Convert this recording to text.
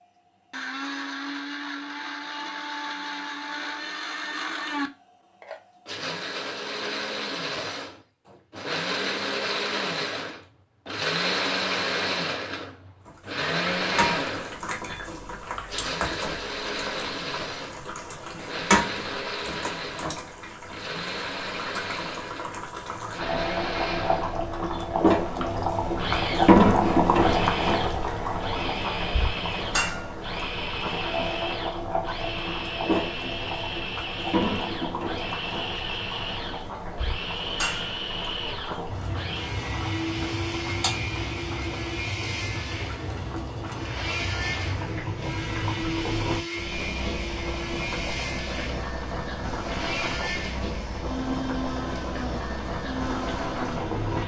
(no speech)